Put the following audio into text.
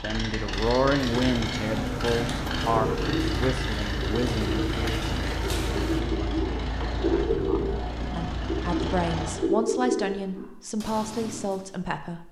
Then did a roaring wind tear the bulls apart, whistling, whizzing. Add the brains, 1 sliced onion, some parsley, salt and pepper.